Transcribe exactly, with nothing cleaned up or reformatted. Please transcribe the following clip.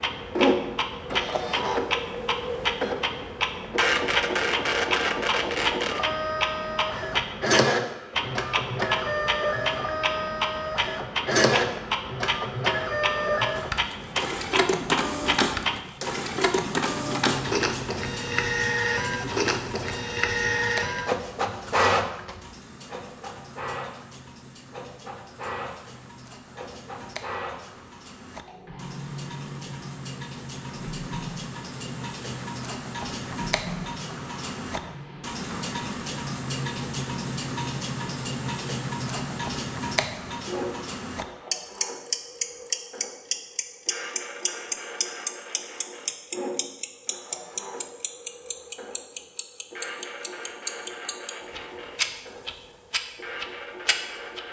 (no speech)